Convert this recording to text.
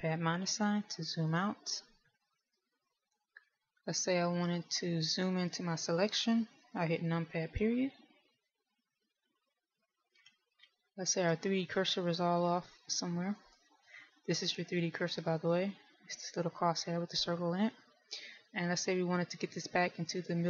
add minus sign to zoom out. Let's say I wanted to zoom into my selection. I hit numpad period. Let's say our 3D cursor was all off somewhere. This is your 3D cursor, by the way. It's this little crosshair with the circle in it. And let's say we wanted to get this back into the middle